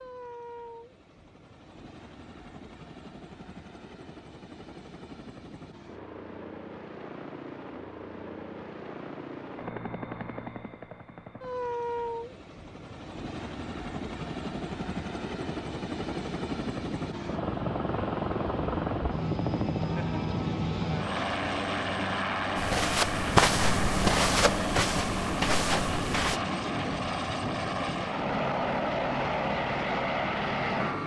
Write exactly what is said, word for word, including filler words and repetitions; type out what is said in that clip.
(no speech)